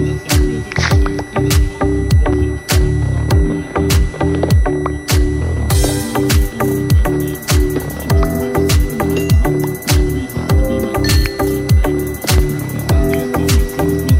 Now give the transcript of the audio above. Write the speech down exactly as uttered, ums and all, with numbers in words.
(no speech)